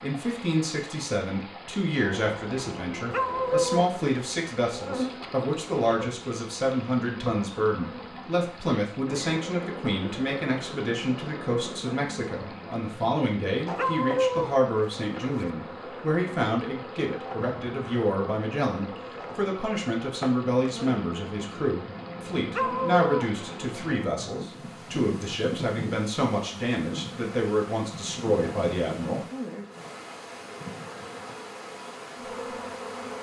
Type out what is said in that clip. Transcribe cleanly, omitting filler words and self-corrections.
In 1567, 2 years after this adventure, a small fleet of 6 vessels, of which the largest was of 700 tons burden, left Plymouth with the sanction of the Queen to make an expedition to the coasts of Mexico. On the following day, he reached the harbor of St. Julian, where he found a gibbet erected of yore by Magellan for the punishment of some rebellious members of his crew. The fleet, now reduced to 3 vessels, 2 of the ships having been so much damaged that they were at once destroyed by the admiral,